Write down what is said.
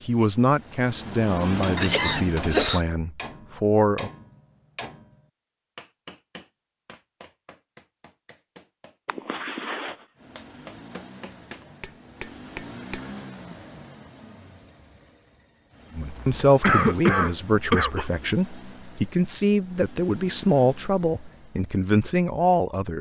He was not cast down by this defeat of his plan, for himself could believe in his virtuous perfection, he conceived that there would be small trouble in convincing all others